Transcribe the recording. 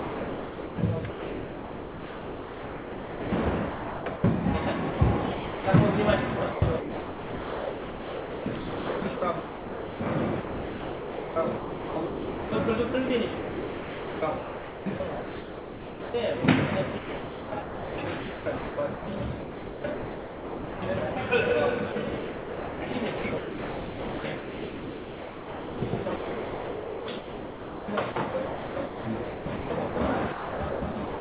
(no speech)